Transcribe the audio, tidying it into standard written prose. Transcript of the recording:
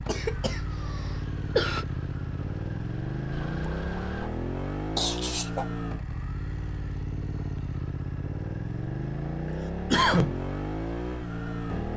(no speech)